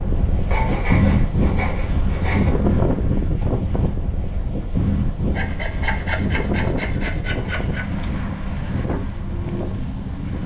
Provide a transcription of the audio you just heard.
(no speech)